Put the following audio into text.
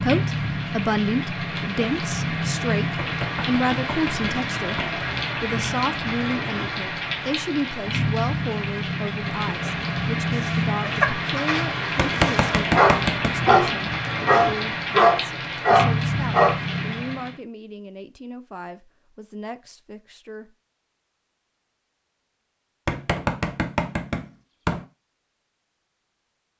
Coat: abundant, dense, straight, and rather coarse in texture, with a soft, woolly undercoat. They should be placed well forward over the eyes, which gives the dog the peculiar characteristic expression of the old Vets, to show the Scout. The Newmarket meeting in 1805 was the next fixture.